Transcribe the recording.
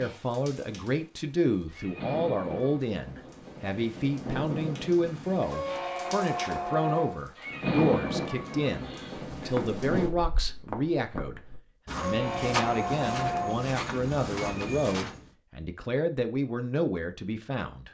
have followed a great to-do through all our old inn. Heavy feet pounding to and fro, furniture thrown over, doors kicked in, till the very rocks re-echoed, and the men came out again, one after another, on the road, and declared that we were nowhere to be found.